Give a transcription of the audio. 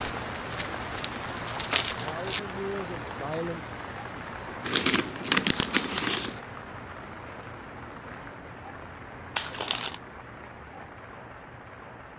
1,000 years of silence.